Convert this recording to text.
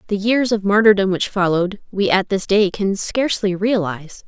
The years of martyrdom which followed, we at this day can scarcely realize.